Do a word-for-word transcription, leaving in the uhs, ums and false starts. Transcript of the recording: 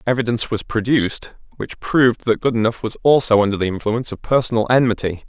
Evidence was produced which proved that Goodenough was also under the influence of personal enmity,